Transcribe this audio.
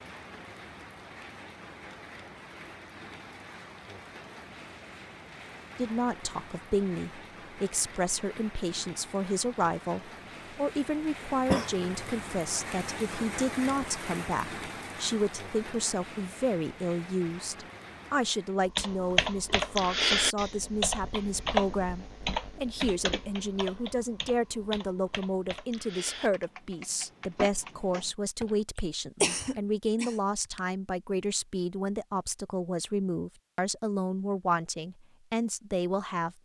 Did not talk of Bingley, express her impatience for his arrival, or even require Jane to confess that if he did not come back, she would think herself very ill-used. I should like to know if Mr. Fogg foresaw this mishap in his program. And here's an engineer who doesn't dare to run the locomotive into this herd of beasts. The best course was to wait patiently and regain the lost time by greater speed when the obstacle was removed. Cars alone were wanting, and they will have